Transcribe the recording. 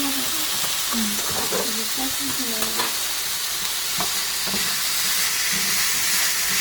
(no speech)